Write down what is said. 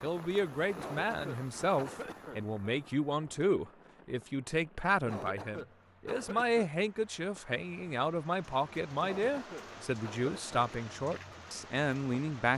He'll be a great man himself, and will make you one too, if you take pattern by him. Is my handkerchief hanging out of my pocket, my dear? Said the Jew, stopping short and leaning back